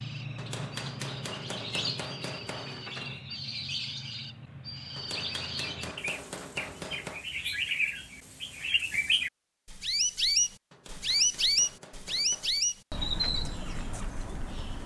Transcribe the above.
(no speech)